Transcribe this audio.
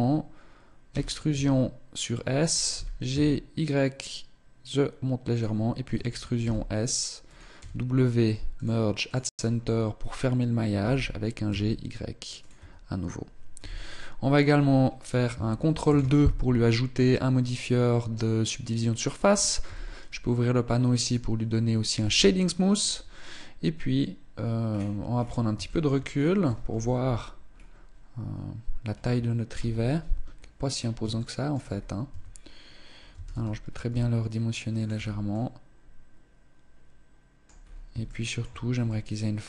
extrusion sur S, G, Y, je monte légèrement, et puis extrusion S, W, merge at center pour fermer le maillage avec un G, Y à nouveau. On va également faire un CTRL 2 pour lui ajouter un modifieur de subdivision de surface. Je peux ouvrir le panneau ici pour lui donner aussi un shading smooth. Et puis, on va prendre un petit peu de recul pour voir la taille de notre rivet. Pas si imposant que ça en fait. Hein. Alors je peux très bien le redimensionner légèrement. Et puis surtout, j'aimerais qu'ils aient une